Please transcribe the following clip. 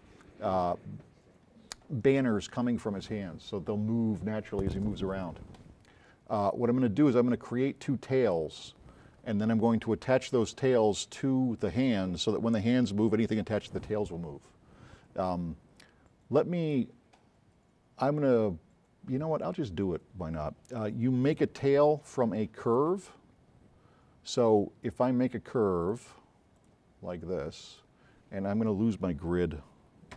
banners coming from his hands, so they'll move naturally as he moves around. What I'm going to do is I'm going to create 2 tails, and then I'm going to attach those tails to the hands so that when the hands move, anything attached to the tails will move. I'm going to, you know what, I'll just do it, why not? You make a tail from a curve. So if I make a curve like this, and I'm going to lose my grid